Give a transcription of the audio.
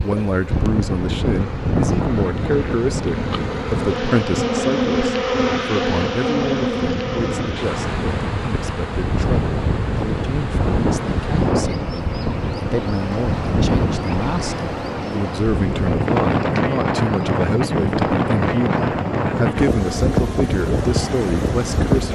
One large bruise on the shin is even more characteristic of the apprenticed cyclist, for upon every one of them waits the just unexpected trouble. I would gain from this that cattle seem to be a bit no more than change the master. The observing turn of mind, and not too much of a housewife to be inhuman, have given the central figure of this story less curse